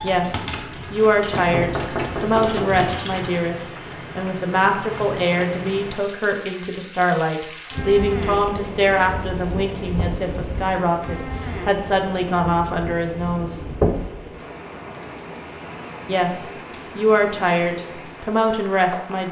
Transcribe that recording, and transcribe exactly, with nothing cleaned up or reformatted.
Yes, you are tired. Come out and rest, my dearest. And with a masterful air Demi took her into the starlight, leaving Tom to stare after them, winking as if a skyrocket had suddenly gone off under his nose. Yes, you are tired. Come out and rest, my